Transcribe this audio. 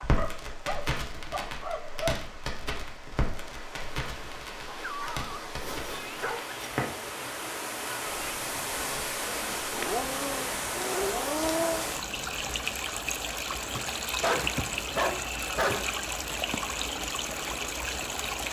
(no speech)